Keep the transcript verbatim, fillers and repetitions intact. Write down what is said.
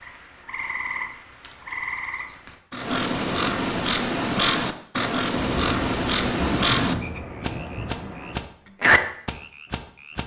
(no speech)